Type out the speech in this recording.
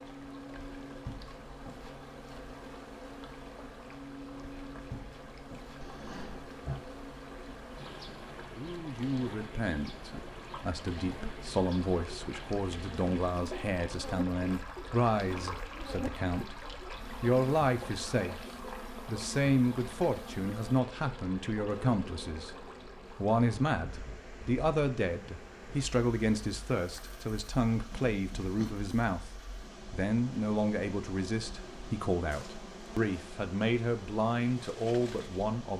Do you repent? Asked a deep, solemn voice, which caused Danglars' hair to stand on end. Rise, said the Count. Your life is safe. The same good fortune has not happened to your accomplices. One is mad, the other dead. He struggled against his thirst till his tongue clave to the roof of his mouth. Then, no longer able to resist, he called out. Grief had made her blind to all but one object.